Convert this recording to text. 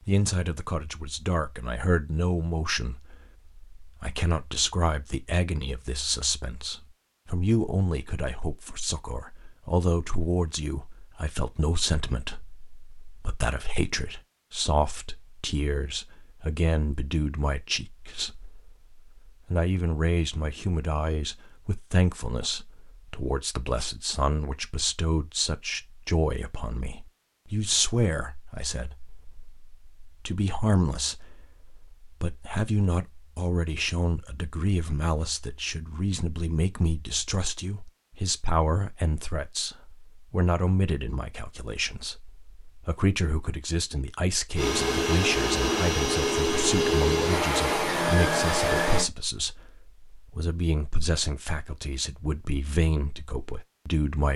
The inside of the cottage was dark, and I heard no motion. I cannot describe the agony of this suspense. From you only could I hope for succor, although towards you I felt no sentiment but that of hatred. Soft tears again bedewed my cheeks, and I even raised my humid eyes with thankfulness towards the blessed sun which bestowed such joy upon me. "You swear," I said, "to be harmless, but have you not already shown a degree of malice that should reasonably make me distrust you?" His power and threats were not omitted in my calculations. A creature who could exist in the ice caves of the glaciers and hide himself from pursuit among the ridges of inaccessible precipices was a being possessing faculties it would be vain to cope with. Dude my